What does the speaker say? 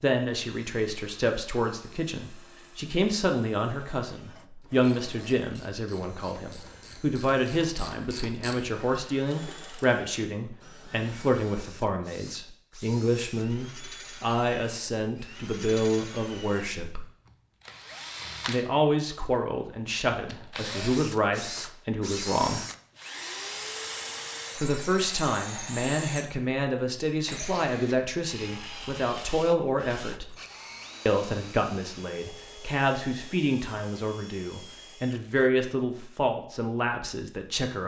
Then, as she retraced her steps towards the kitchen, she came suddenly on her cousin, young Mr. Jim, as every one called him, who divided his time between amateur horse dealing, rabbit shooting, and flirting with the farm maids. "Englishmen, I assent to the bill of worship." They always quarrelled and shouted as to who was right and who was wrong. For the first time, man had command of a steady supply of electricity without toil or effort. Hills that had got mislaid, calves whose feeding time was overdue, and the various little faults and lapses that checker